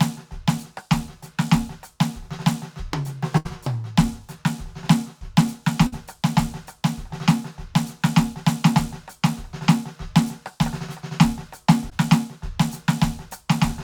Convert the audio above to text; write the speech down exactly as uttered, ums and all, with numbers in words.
(no speech)